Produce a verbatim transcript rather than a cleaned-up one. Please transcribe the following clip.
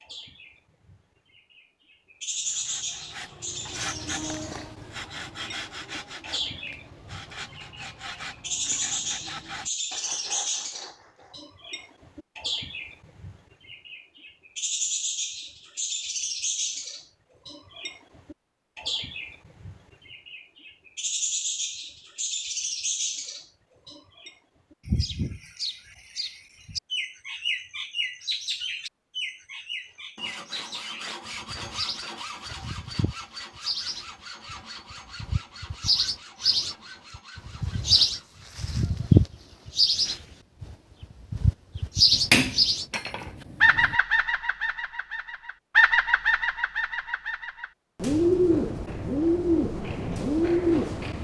(no speech)